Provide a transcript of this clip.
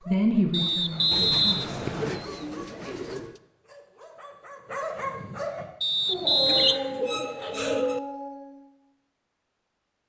Then he returned to his house.